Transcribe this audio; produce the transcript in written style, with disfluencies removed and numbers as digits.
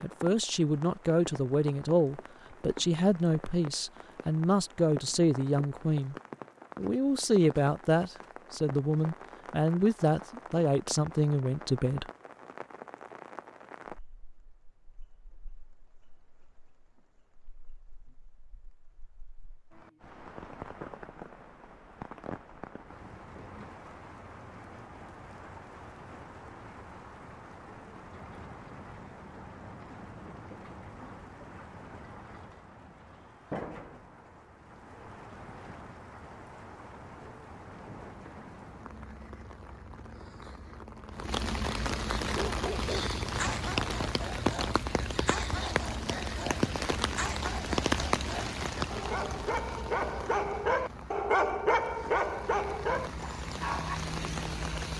At first she would not go to the wedding at all, but she had no peace, and must go to see the young queen. "We will see about that," said the woman, and with that they ate something and went to bed.